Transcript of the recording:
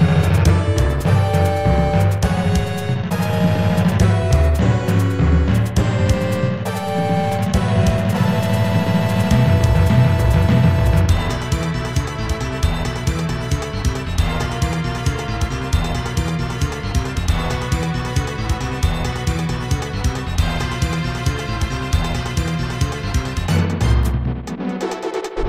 (no speech)